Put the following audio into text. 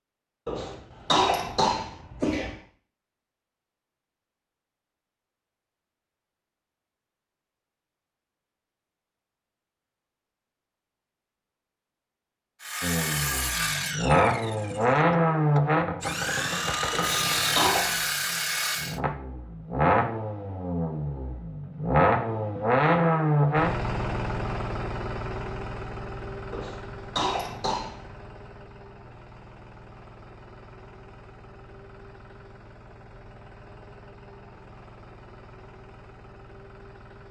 (no speech)